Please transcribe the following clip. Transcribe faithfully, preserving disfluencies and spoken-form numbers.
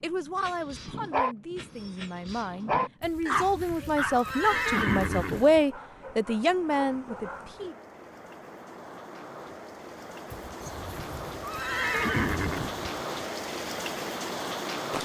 It was while I was pondering these things in my mind and resolving with myself not to give myself away that the young man with the peep